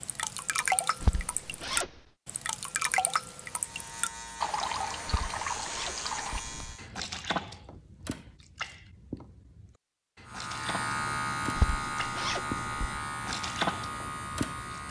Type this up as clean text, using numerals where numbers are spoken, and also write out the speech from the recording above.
(no speech)